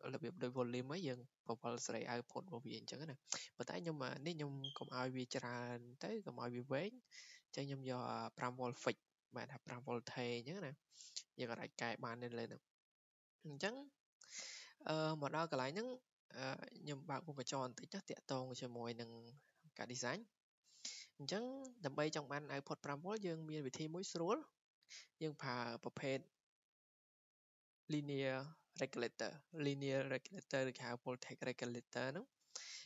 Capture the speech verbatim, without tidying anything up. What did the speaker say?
របៀបដូច volume ហ្នឹងយើងបវល់សេរី output របស់វាអញ្ចឹងណាប៉ុន្តែខ្ញុំនេះខ្ញុំកុំឲ្យវាច្រើនទៅកុំឲ្យវាវែងអញ្ចឹងខ្ញុំយក five volt fix បាទថា five voltage អញ្ចឹងណាយើងអាចកែបាននៅលើហ្នឹងអញ្ចឹងអឺមកដល់កន្លែងហ្នឹងខ្ញុំបើកមុខកញ្ចក់បន្តិចតាក់ទងជាមួយនឹងការ design អញ្ចឹងដើម្បីចង់បាន output five volt យើងមានវិធីមួយស្រួលយើងប្រើប្រភេទ linear regulator linear regulator ឬហៅ voltage regulator ហ្នឹង